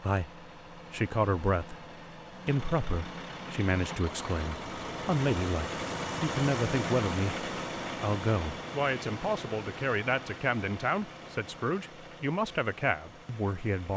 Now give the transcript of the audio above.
"I..." She caught her breath. "Improper," she managed to exclaim. "Unladylike. You can never think well of me. I'll go." "Why, it's impossible to carry that to Camden Town," said Scrooge. "You must have a cab." Where he had bought